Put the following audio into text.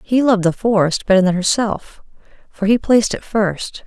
He loved the forest better than herself, for he placed it first,